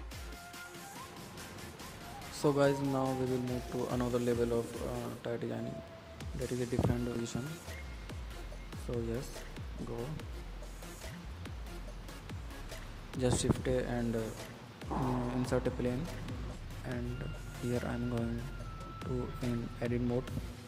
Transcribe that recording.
So guys, now we will move to another level of tire designing, that is a different vision. So yes, go, just shift A and insert a plane, and here I am going to in edit mode